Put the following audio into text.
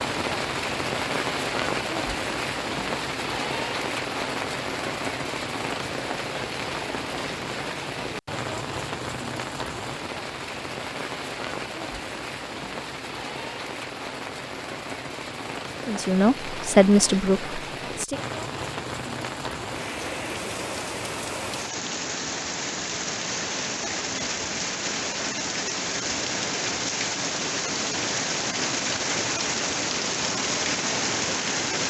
You know, said Mr. Brooke. Stick.